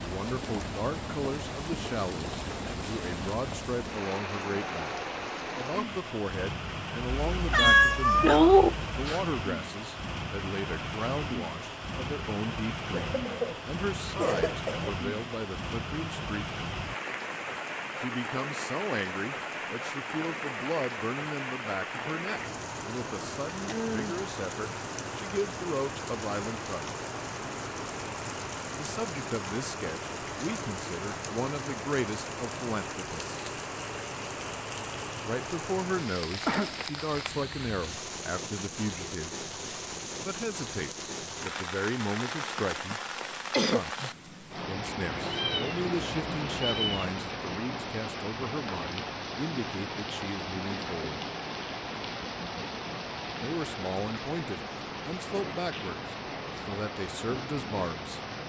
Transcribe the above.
wonderful dark colors of the shallows drew a broad stripe along her great back, about the forehead, and along the back of the neck. No. The water grasses had laid a ground wash of their own deep green, and her sides were veiled by the flickering streak. She becomes so angry that she feels the blood burning in the back of her neck, and with a sudden, vigorous effort, she gives the roach a violent tug. The subject of this sketch we consider one of the greatest of philanthropists. Right before her nose, she darts like an arrow after the fugitive, but hesitates at the very moment of striking, stops, and sniffs. Only the shifting shadow lines that the reeds cast over her body indicate that she is moving forward. They were small and pointed, and sloped backwards, so that they served as barbs.